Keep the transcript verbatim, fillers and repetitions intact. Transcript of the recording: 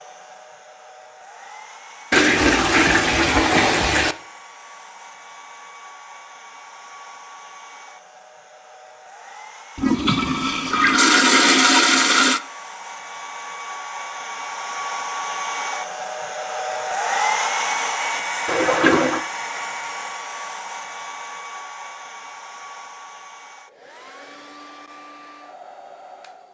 (no speech)